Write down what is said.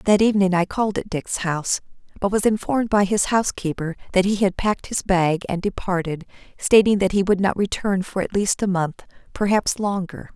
That evening I called at Dick's house, but was informed by his housekeeper that he had packed his bag and departed, stating that he would not return for at least a month, perhaps longer.